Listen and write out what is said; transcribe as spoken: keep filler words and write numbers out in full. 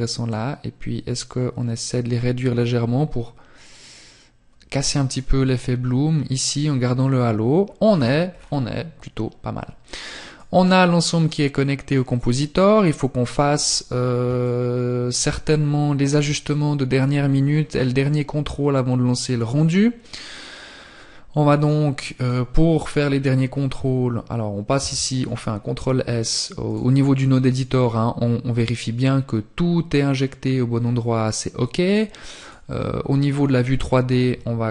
sont là, et puis est-ce qu'on essaie de les réduire légèrement pour casser un petit peu l'effet bloom ici en gardant le halo. On est, on est plutôt pas mal. On a l'ensemble qui est connecté au compositor. Il faut qu'on fasse euh, certainement les ajustements de dernière minute et le dernier contrôle avant de lancer le rendu. On va donc, euh, pour faire les derniers contrôles, alors on passe ici, on fait un contrôle S au, au niveau du node editor, hein, on, on vérifie bien que tout est injecté au bon endroit, c'est OK. Euh, au niveau de la vue trois D, on va